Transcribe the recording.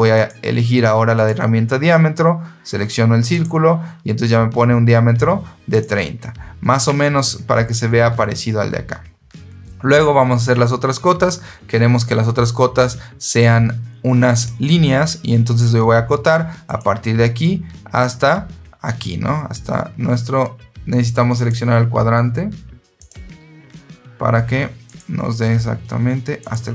Voy a elegir ahora la herramienta diámetro, selecciono el círculo y entonces ya me pone un diámetro de 30. Más o menos para que se vea parecido al de acá. Luego vamos a hacer las otras cotas. Queremos que las otras cotas sean unas líneas y entonces yo voy a acotar a partir de aquí hasta aquí, ¿no? Hasta nuestro... Necesitamos seleccionar el cuadrante para que nos dé exactamente hasta el